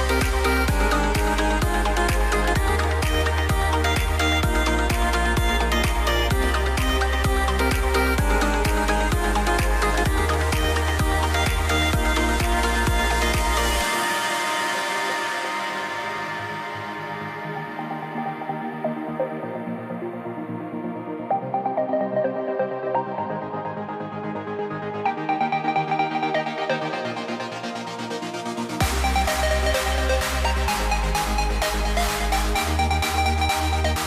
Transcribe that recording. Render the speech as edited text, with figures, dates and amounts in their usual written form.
(no speech)